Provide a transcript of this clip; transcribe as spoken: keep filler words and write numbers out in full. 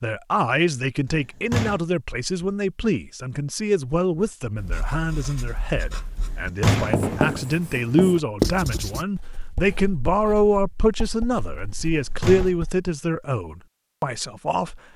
Their eyes they can take in and out of their places when they please, and can see as well with them in their hand as in their head. And if by any accident they lose or damage one, they can borrow or purchase another, and see as clearly with it as their own. Myself off,